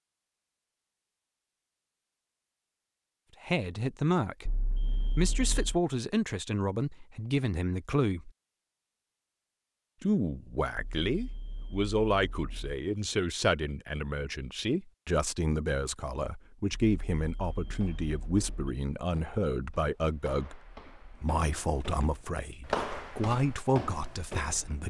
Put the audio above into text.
Had hit the mark. Mistress Fitzwalter's interest in Robin had given him the clue. "Too waggly," was all I could say in so sudden an emergency, adjusting the bear's collar, which gave him an opportunity of whispering unheard by Uggug. "My fault, I'm afraid. Quite forgot to fasten the